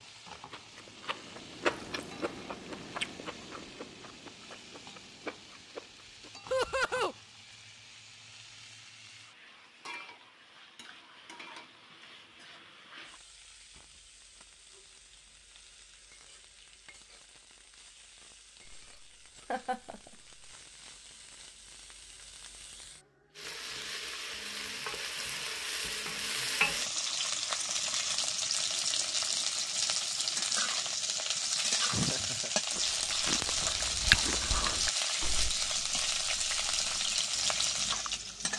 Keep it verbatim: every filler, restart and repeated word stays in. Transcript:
(no speech)